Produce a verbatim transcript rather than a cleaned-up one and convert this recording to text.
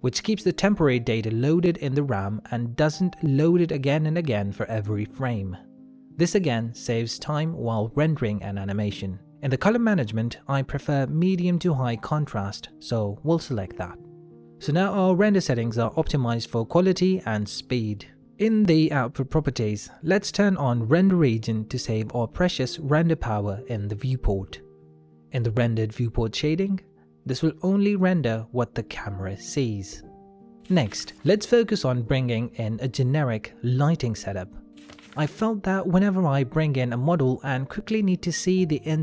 which keeps the temporary data loaded in the RAM and doesn't load it again and again for every frame. This again saves time while rendering an animation. In the color management, I prefer medium to high contrast, so we'll select that. So now our render settings are optimized for quality and speed. In the output properties, let's turn on render region to save our precious render power in the viewport. In the rendered viewport shading, this will only render what the camera sees. Next, let's focus on bringing in a generic lighting setup. I felt that whenever I bring in a model and quickly need to see the